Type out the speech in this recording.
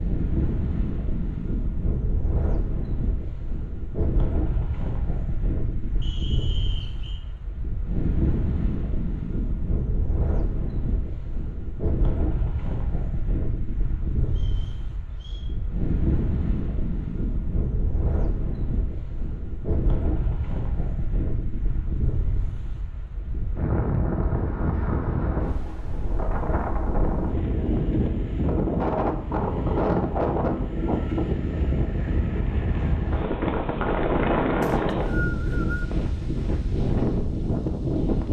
(no speech)